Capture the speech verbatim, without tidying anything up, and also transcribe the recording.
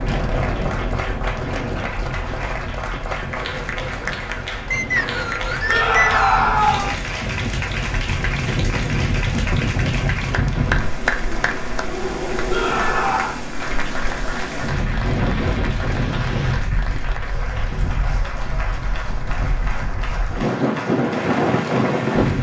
(no speech)